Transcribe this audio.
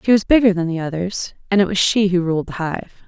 He was bigger than the others, and it was she who ruled the hive.